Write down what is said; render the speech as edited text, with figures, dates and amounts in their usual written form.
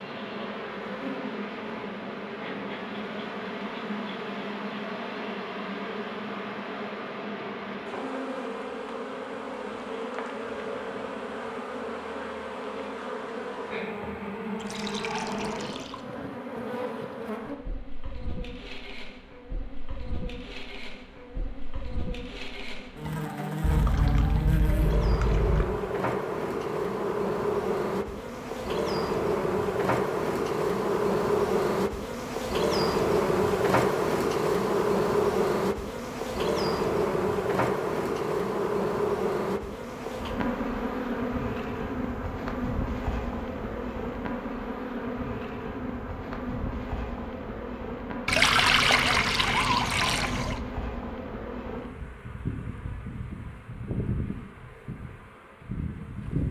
(no speech)